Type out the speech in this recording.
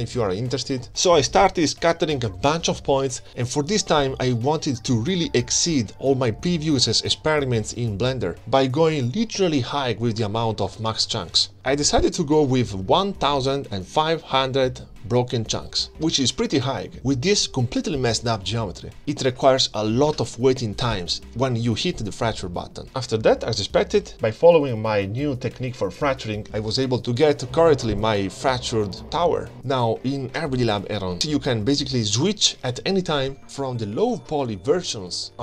if you are interested. So I started scattering a bunch of points, and for this time I wanted to really exceed all my previous experiments in Blender by going literally high with the amount of max chunks. I decided to go with 1500 broken chunks, which is pretty high with this completely messed up geometry. It requires a lot of waiting times when you hit the fracture button. After that, as expected, by following my new technique for fracturing, I was able to get correctly my fractured tower. Now in RBD Lab add-on, you can basically switch at any time from the low poly versions